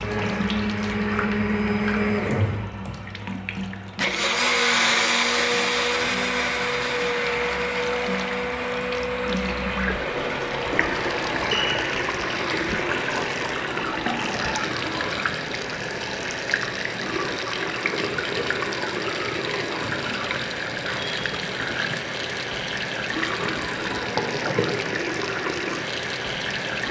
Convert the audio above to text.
(no speech)